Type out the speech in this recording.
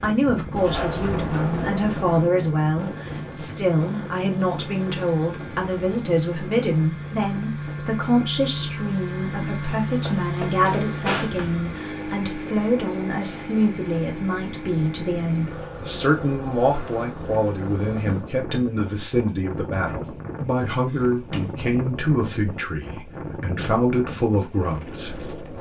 I knew, of course, that you'd come, and her father as well. Still, I had not been told. Other visitors were forbidden. Then the conscious stream of her perfect manner gathered itself again, and flowed on as smoothly as might be to the end. A certain moth-like quality within him kept him in the vicinity of the battle. By hunger we came to a fig tree, and found it full of grubs.